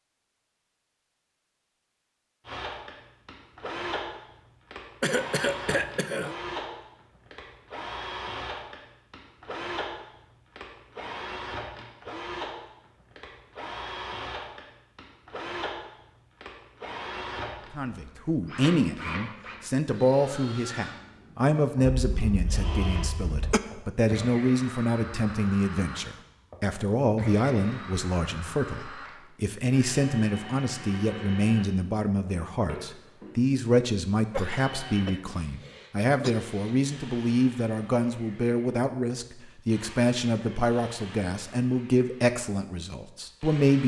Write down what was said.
Convict, who, aiming at him, sent a ball through his hat. "I am of Neb's opinion," said Gideon Spilett, "but that is no reason for not attempting the adventure. After all, the island was large and fertile. If any sentiment of honesty yet remains in the bottom of their hearts, these wretches might perhaps be reclaimed. I have therefore reason to believe that our guns will bear without risk the expansion of the pyroxyle gas and will give excellent results. Or maybe